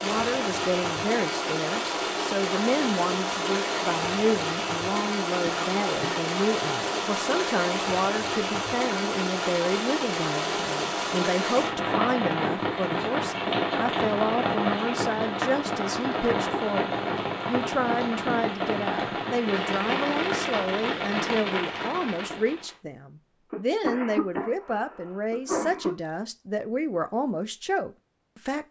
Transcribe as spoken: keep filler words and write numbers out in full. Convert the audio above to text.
Water was getting very scarce, so the men wanted to get by moving along those valleys they knew of, for sometimes water could be found in the buried river bed, and they hoped to find enough for the horses. I fell off from one side just as he pitched forward. We tried and tried to get out. They would drive along slowly until we almost reached them. Then they would whip up and raise such a dust that we were almost choked. In fact,